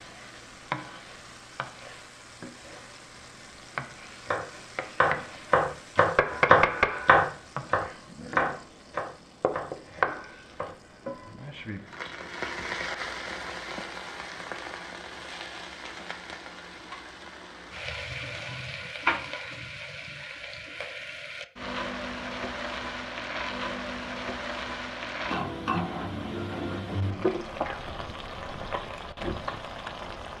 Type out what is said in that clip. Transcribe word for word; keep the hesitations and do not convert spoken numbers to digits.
That should be